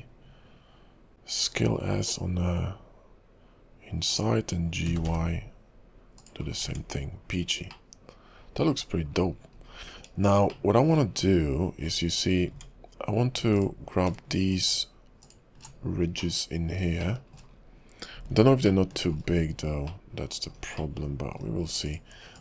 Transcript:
scale S on the inside, and GY do the same thing, PG. That looks pretty dope. Now what I want to do is, you see, I want to grab these ridges in here. Don't know if they're not too big though, that's the problem, but we will see.